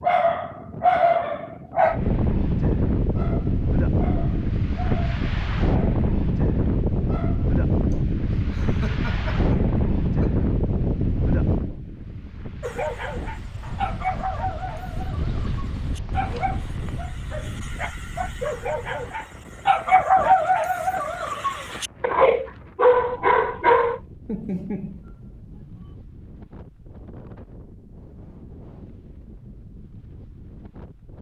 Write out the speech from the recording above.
(no speech)